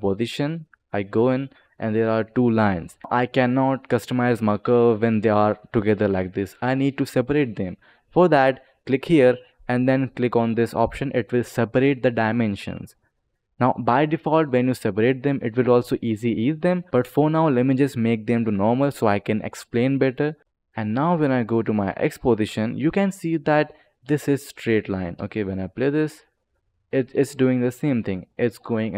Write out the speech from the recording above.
position, I go in and there are 2 lines. I cannot customize my curve when they are together like this. I need to separate them. For that, click here and then click on this option. It will separate the dimensions. Now by default, when you separate them, it will also ease them. But for now, let me just make them to normal so I can explain better. And now when I go to my X position, you can see that this is straight line. Okay, when I play this, it's doing the same thing. It's going